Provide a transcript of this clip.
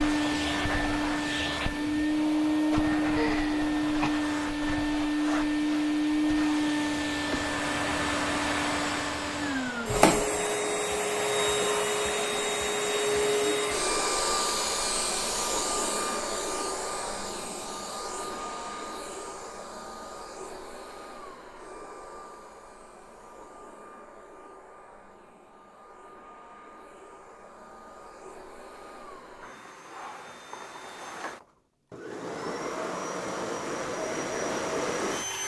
(no speech)